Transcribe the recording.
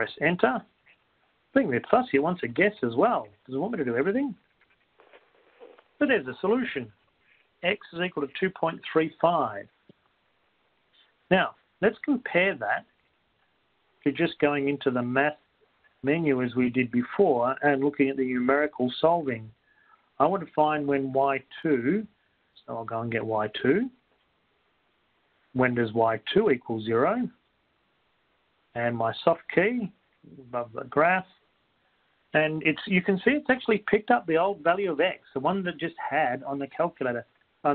Press enter. Being a bit fussy, it wants a guess as well. Does it want me to do everything? So there's a solution. X is equal to 2.35. Now, let's compare that to just going into the math menu as we did before and looking at the numerical solving. I want to find when y2, so I'll go and get y2. When does y2 equal 0? And my soft key above the graph. And you can see it's actually picked up the old value of x, the one that just had on the calculator.